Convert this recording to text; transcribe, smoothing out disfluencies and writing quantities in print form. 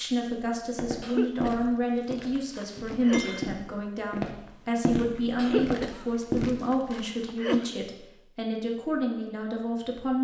of Augustus's wounded arm rendered it useless for him to attempt going down, as he would be unable to force the room open should he reach it, and it accordingly now devolved upon